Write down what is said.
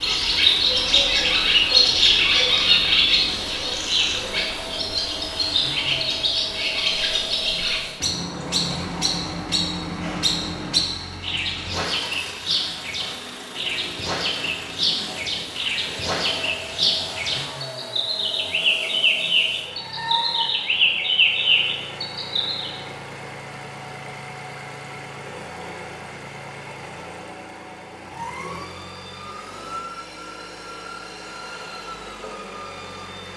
(no speech)